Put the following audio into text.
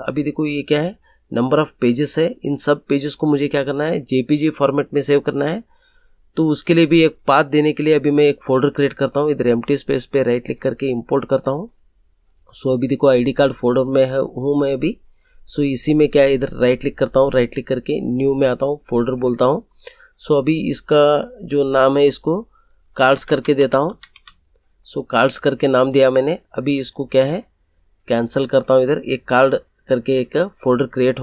अभी देखो ये क्या है, नंबर ऑफ पेजेस है। इन सब पेजेस को मुझे क्या करना है, जेपीजी फॉर्मेट में सेव करना है। तो उसके लिए भी एक पाथ देने के लिए अभी मैं एक फोल्डर क्रिएट करता हूँ। इधर एम्प्टी स्पेस पे राइट क्लिक करके इंपोर्ट करता हूँ। सो अभी देखो आईडी कार्ड फोल्डर में हूँ मैं अभी। सो इसी में क्या है, इधर राइट क्लिक करता हूँ, राइट क्लिक करके न्यू में आता हूँ, फोल्डर बोलता हूँ। सो अभी इसका जो नाम है इसको कार्ड्स करके देता हूँ। सो कार्ड्स करके नाम दिया मैंने। अभी इसको क्या है, कैंसिल करता हूँ। इधर एक कार्ड करके एक फोल्डर क्रिएट